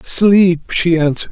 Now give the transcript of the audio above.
"Sleep," she answered.